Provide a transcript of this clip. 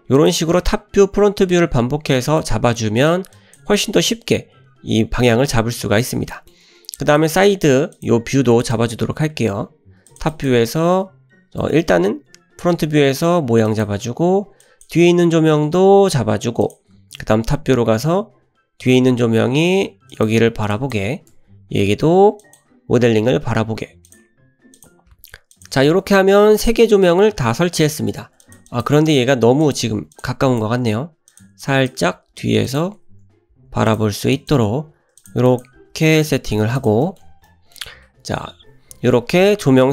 이런 식으로 탑뷰, 프론트 뷰를 반복해서 잡아주면 훨씬 더 쉽게 이 방향을 잡을 수가 있습니다. 그 다음에 사이드 요 뷰도 잡아주도록 할게요. 탑뷰에서 일단은 프론트 뷰에서 모양 잡아주고, 뒤에 있는 조명도 잡아주고, 그 다음 탑뷰로 가서 뒤에 있는 조명이 여기를 바라보게, 여기도 모델링을 바라보게. 자, 이렇게 하면 3개 조명을 다 설치했습니다. 그런데 얘가 너무 지금 가까운 것 같네요. 살짝 뒤에서 바라볼 수 있도록 이렇게 세팅을 하고, 자, 이렇게 조명